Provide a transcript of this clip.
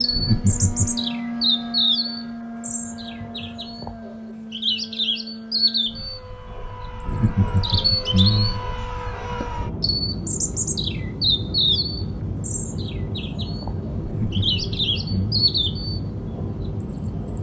(no speech)